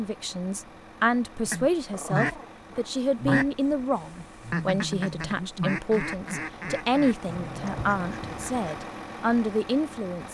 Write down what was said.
convictions and persuaded herself that she had been in the wrong when she had attached importance to anything that her aunt had said under the influence